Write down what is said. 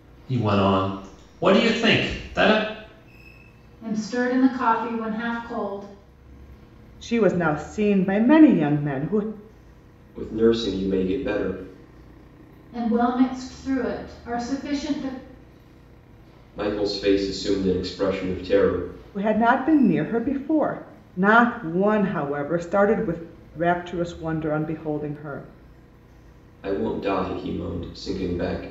He went on. What do you think? And stirred in the coffee when half cold. She was now seen by many young men who... With nursing you may get better. And well mixed through it are sufficient to... Michael's face assumed an expression of terror. Who had not been near her before. Not one, however, started with rapturous wonder on beholding her. I won't die, he moaned, sinking back